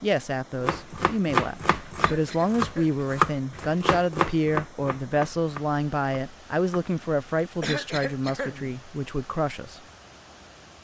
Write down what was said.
Yes, Athos, you may laugh, but as long as we were within gunshot of the pier or of the vessels lying by it, I was looking for a frightful discharge of musketry which would crush us.